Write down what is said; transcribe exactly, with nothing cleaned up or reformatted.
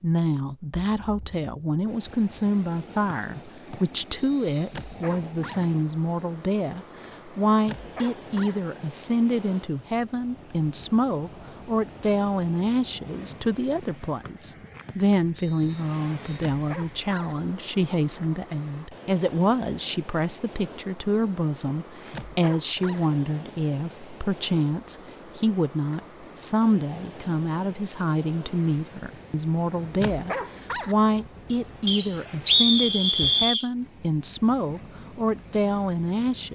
Now, that hotel, when it was consumed by fire, which to it was the same as mortal death, why, it either ascended into heaven in smoke, or it fell in ashes to the other place." Then, feeling her own fidelity challenged, she hastened to add, "As it was, she pressed the picture to her bosom, as she wondered if, perchance, he would not some day come out of his hiding to meet her. His mortal death, why, it either ascended into heaven in smoke, or it fell in ashes